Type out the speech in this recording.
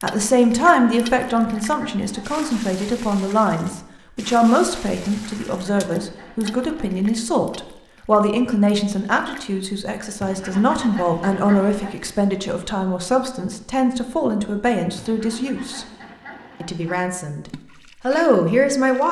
At the same time, the effect on consumption is to concentrate it upon the lines, which are most patent to the observers whose good opinion is sought, while the inclinations and aptitudes whose exercise does not involve an honorific expenditure of time or substance tends to fall into abeyance through disuse. To be ransomed. Hello, here's my watch.